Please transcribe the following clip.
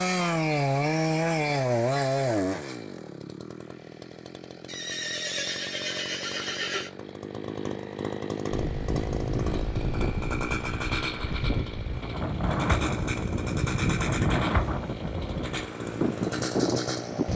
(no speech)